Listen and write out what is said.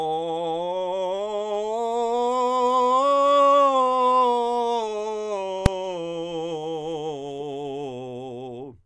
(no speech)